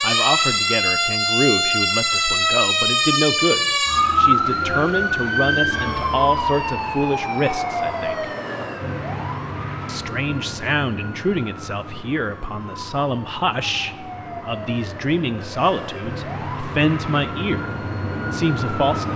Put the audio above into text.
I've offered to get her a kangaroo if she would let this one go, but it did no good. She's determined to run us into all sorts of foolish risks, I think. Strange sound intruding itself here upon the solemn hush of these dreaming solitudes offends my ear. It seems a false